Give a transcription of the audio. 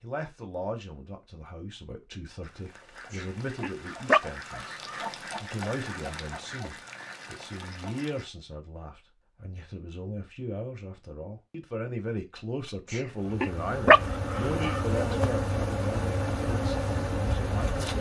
He left the lodge and went up to the house about 2:30. He had admitted at the east entrance. He came out again very soon. It seemed years since I'd laughed, and yet it was only a few hours after all. No need for any very close or careful looking either. No need for expert.